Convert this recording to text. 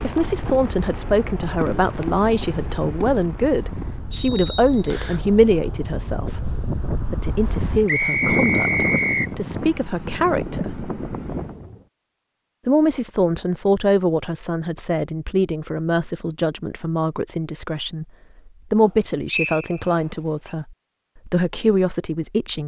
If Mrs. Thornton had spoken to her about the lie she had told, well and good. She would have owned it and humiliated herself. But to interfere with her conduct, to speak of her character. The more Mrs. Thornton thought over what her son had said in pleading for a merciful judgment for Margaret's indiscretion, the more bitterly she felt inclined towards her, though her curiosity was itching